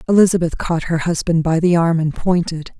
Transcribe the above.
Elizabeth caught her husband by the arm and pointed.